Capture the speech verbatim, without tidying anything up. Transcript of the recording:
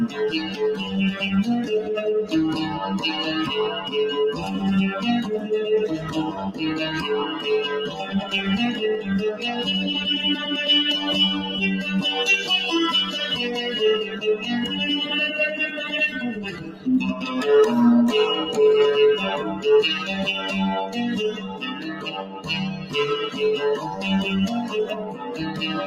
(no speech)